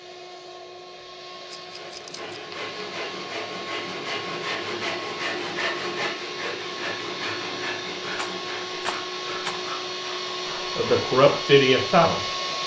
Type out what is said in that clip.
Of the corrupt city of Sodom.